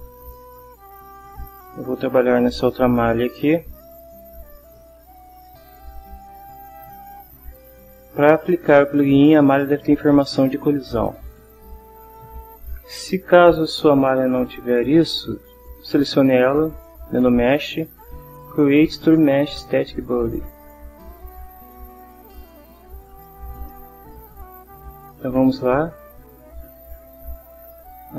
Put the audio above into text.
Eu vou trabalhar nessa outra malha aqui para aplicar o plugin. A malha deve ter informação de colisão. Se caso a sua malha não tiver isso, selecione ela, menu Mesh, Create Tool Mesh Static Body. Então vamos lá.